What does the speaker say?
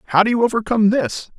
How do you overcome this?